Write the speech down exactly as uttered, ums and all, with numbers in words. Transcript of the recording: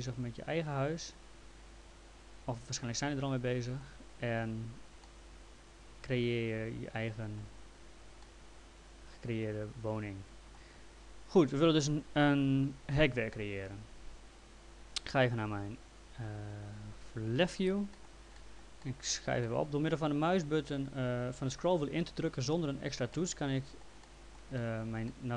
bezig met je eigen huis. Of waarschijnlijk zijn je er al mee bezig. En creëer je je eigen gecreëerde woning. Goed, we willen dus een, een hekwerk creëren. Ik ga even naar mijn uh, left view. Ik schrijf even op. Door middel van de muisbutton uh, van de scrollwheel in te drukken zonder een extra toets kan ik uh, mijn